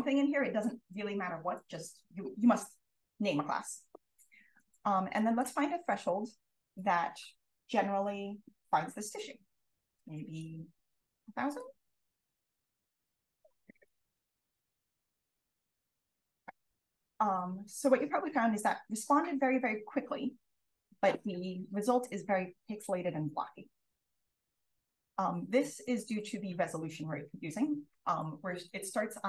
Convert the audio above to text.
thing in here. It doesn't really matter what, just you must name a class. And then let's find a threshold that generally finds this tissue. Maybe 1,000? So what you probably found is that responded very, very quickly, but the result is very pixelated and blocky. This is due to the resolution we're using, where it starts